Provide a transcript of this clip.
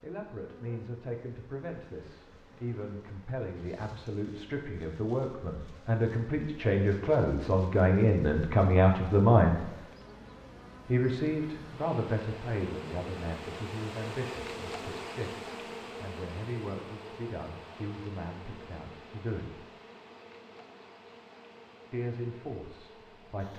Elaborate means are taken to prevent this, even compelling the absolute stripping of the workman and a complete change of clothes on going in and coming out of the mine. He received rather better pay than the other men because he was ambitious and took shifts, and when heavy work was to be done, he was the man picked out to do it. He is enforced by